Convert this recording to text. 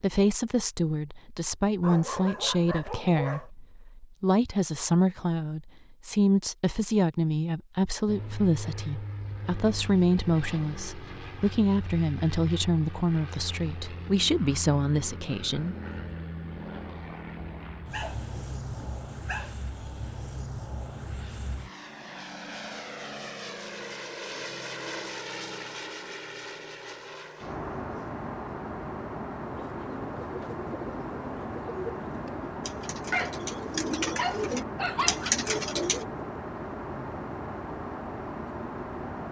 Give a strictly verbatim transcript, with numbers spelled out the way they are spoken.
The face of the steward, despite one slight shade of care, light as a summer cloud, seemed a physiognomy of absolute felicity. Athos remained motionless, looking after him until he turned the corner of the street. "We should be so on this occasion."